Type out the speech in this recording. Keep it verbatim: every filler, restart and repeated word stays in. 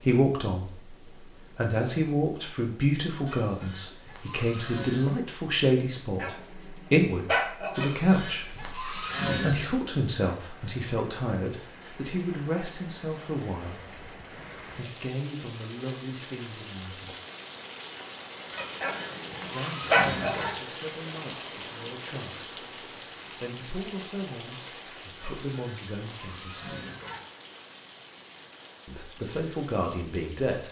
He walked on, and as he walked through beautiful gardens, he came to a delightful shady spot, in which stood a couch. And he thought to himself, as he felt tired, that he would rest himself for a while and gaze on the lovely scenes of the mountain. Several nights before a child. Then he pulled off their wands and put them on his own fingers. The faithful guardian being dead,